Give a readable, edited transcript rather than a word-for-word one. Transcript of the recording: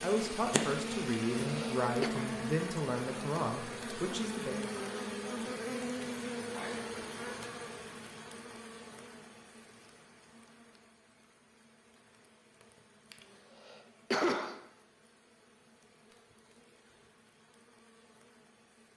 I was taught first to read and write and then to learn the Quran, which is the best.